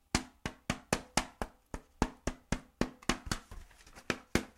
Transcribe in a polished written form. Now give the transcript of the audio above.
(no speech)